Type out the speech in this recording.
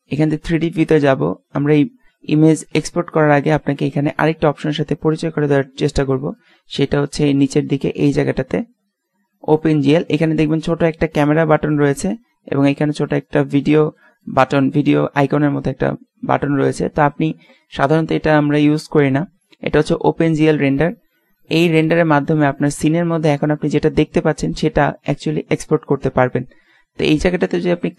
এখান থেকে 3D ভিউতে যাব আমরা এই ইমেজ এক্সপোর্ট করার আগে আপনাকে এখানে আরেকটা অপশনের সাথে পরিচয় করে দেওয়ার চেষ্টা করব সেটা হচ্ছে এই নিচের দিকে এই জায়গাটাতে OpenGL এখানে দেখবেন ছোট একটা ক্যামেরা বাটন রয়েছে এবং এখানে ছোট একটা ভিডিও বাটন ভিডিও আইকনের মতো একটা বাটন রয়েছে তো আপনি সাধারণত এটা আমরা ইউজ করি না এটা হচ্ছে OpenGL রেন্ডার এই রেন্ডারের মাধ্যমে আপনার সিনের মধ্যে এখন আপনি যেটা দেখতে পাচ্ছেন সেটা অ্যাকচুয়ালি এক্সপোর্ট করতে পারবেন তো এই জায়গাটাতে যদি আপনি